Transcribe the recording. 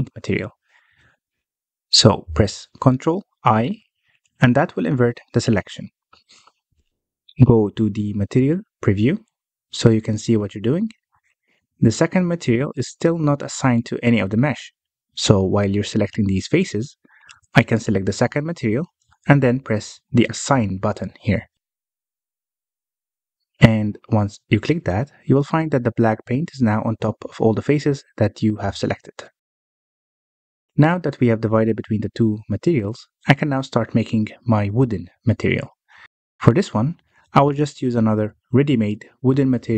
material. So press Ctrl-I and that will invert the selection. Go to the material preview so you can see what you're doing. The second material is still not assigned to any of the mesh. So while you're selecting these faces, I can select the second material and then press the Assign button here. And once you click that, you will find that the black paint is now on top of all the faces that you have selected. Now that we have divided between the two materials, I can now start making my wooden material. For this one, I will just use another ready-made wooden material